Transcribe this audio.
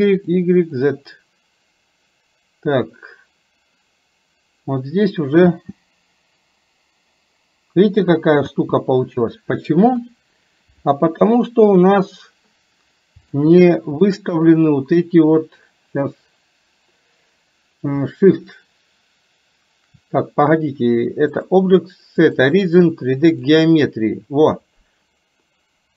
Y, Z. Так. Вот здесь уже видите, какая штука получилась. Почему? А потому что у нас не выставлены вот эти вот сейчас Shift. Так, погодите, это Object Set, Horizon 3D Geometry. Вот.